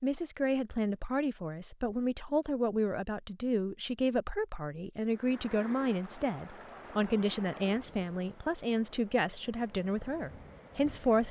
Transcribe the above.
Mrs. Gray had planned a party for us, but when we told her what we were about to do, she gave up her party and agreed to go to mine instead, on condition that Anne's family plus Anne's 2 guests should have dinner with her. Henceforth